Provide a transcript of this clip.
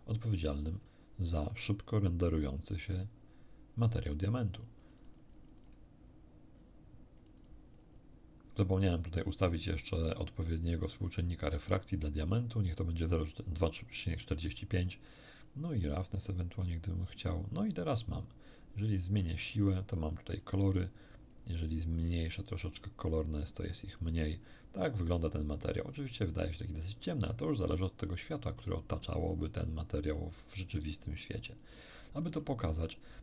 odpowiedzialnym za szybko renderujący się materiał diamentu. Zapomniałem tutaj ustawić jeszcze odpowiedniego współczynnika refrakcji dla diamentu. Niech to będzie 0,245. No i roughness ewentualnie, gdybym chciał. No i teraz mam. Jeżeli zmienię siłę, to mam tutaj kolory. Jeżeli zmniejszę troszeczkę kolornes, to jest ich mniej. Tak wygląda ten materiał. Oczywiście wydaje się taki dosyć ciemny, a to już zależy od tego światła, które otaczałoby ten materiał w rzeczywistym świecie. Aby to pokazać,